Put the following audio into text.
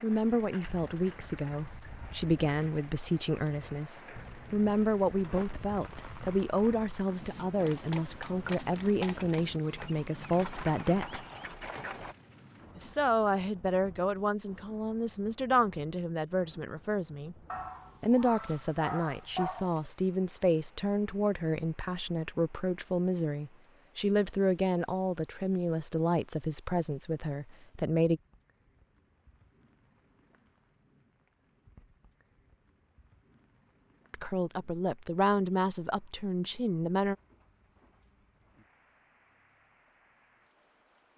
Remember what you felt weeks ago, she began with beseeching earnestness. Remember what we both felt, that we owed ourselves to others and must conquer every inclination which could make us false to that debt. If so, I had better go at once and call on this Mr. Donkin to whom the advertisement refers me. In the darkness of that night, she saw Stephen's face turned toward her in passionate, reproachful misery. She lived through again all the tremulous delights of his presence with her that made curled upper lip, the round mass of upturned chin, the manner